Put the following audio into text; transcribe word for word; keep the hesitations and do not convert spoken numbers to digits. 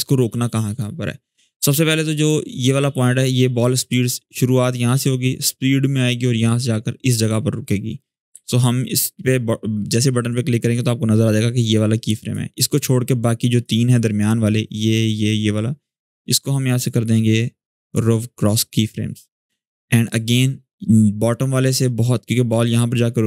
इसको रोकना कहाँ कहाँ पर है। सबसे पहले तो जो ये वाला पॉइंट है, ये बॉल स्पीड शुरुआत यहाँ से होगी, स्पीड में आएगी और यहाँ से जाकर इस जगह पर रुकेगी। सो हम इस पे जैसे बटन पे क्लिक करेंगे तो आपको नज़र आ जाएगा कि ये वाला की फ्रेम है। इसको छोड़ के बाकी जो तीन है दरमियान वाले, ये ये ये वाला, इसको हम यहाँ से कर देंगे रोव क्रॉस की फ्रेम्स। एंड अगेन बॉटम वाले से बहुत, क्योंकि बॉल यहाँ पर जाकर